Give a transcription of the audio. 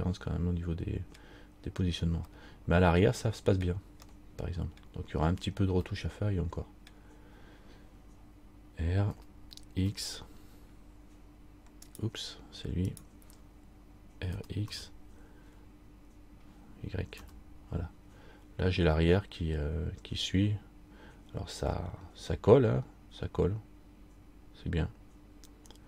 quand même au niveau des positionnements. Mais à l'arrière, ça se passe bien, par exemple. Donc il y aura un petit peu de retouche à faire et encore. R, X, oups, c'est lui. R, X, Y. Voilà. Là j'ai l'arrière qui suit. Alors ça colle, hein, ça colle. C'est bien.